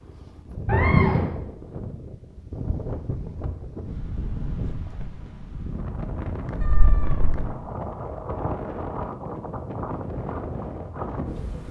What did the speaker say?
(no speech)